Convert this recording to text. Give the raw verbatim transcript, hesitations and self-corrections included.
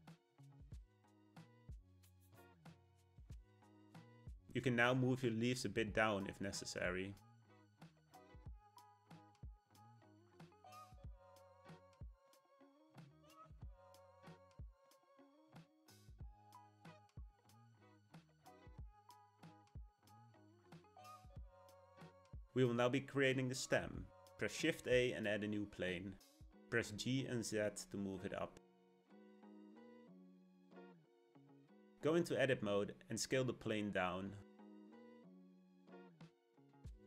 You can now move your leaves a bit down if necessary. We will now be creating the stem. Press Shift A and add a new plane. Press G and Z to move it up. Go into edit mode and scale the plane down.